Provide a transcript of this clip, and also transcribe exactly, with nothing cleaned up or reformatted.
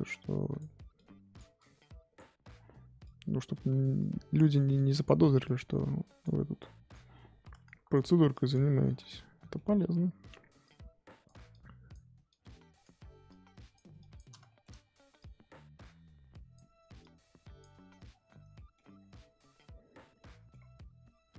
что... Ну, чтобы люди не, не заподозрили, что вы тут процедуркой занимаетесь. Это полезно.